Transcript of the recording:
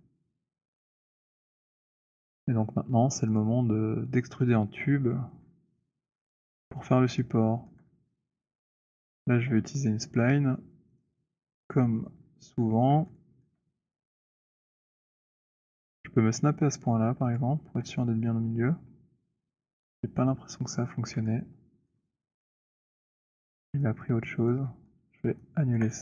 Et donc maintenant, c'est le moment d'extruder en tube pour faire le support. Là, je vais utiliser une spline, comme souvent. Je peux me snapper à ce point-là, par exemple, pour être sûr d'être bien au milieu. J'ai pas l'impression que ça a fonctionné. Il a pris autre chose. Je vais annuler ça.